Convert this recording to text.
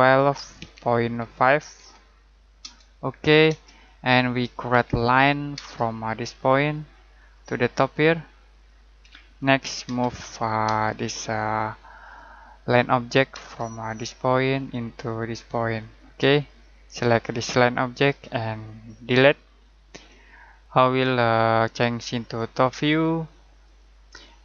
12.5. Okay, and we create line from this point to the top here. Next, move this line object from this point into this point. Okay, select this line object and delete. I will change into top view